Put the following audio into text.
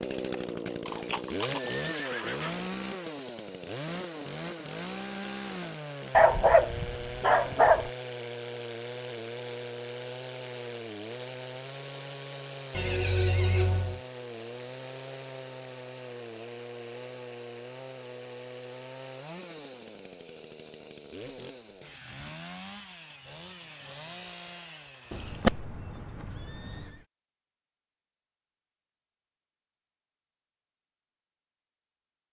(no speech)